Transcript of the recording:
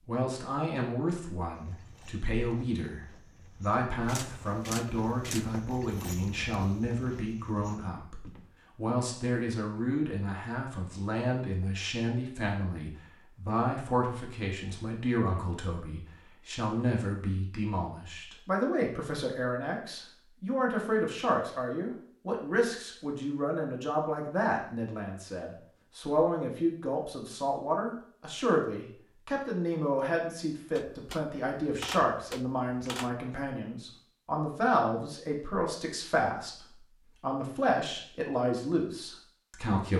Whilst I am worth one to pay a leader, thy path from thy door to thy bowling green shall never be grown up. Whilst there is a rood and a half of land in the Shandy family, thy fortifications, my dear Uncle Toby, shall never be demolished. By the way, Professor Aronnax, you aren't afraid of sharks, are you? What risks would you run in a job like that? Ned Land said, swallowing a few gulps of salt water. Assuredly, Captain Nemo hadn't seen fit to plant the idea of sharks in the minds of my companions. On the valves, a pearl sticks fast. On the flesh, it lies loose. Calculus.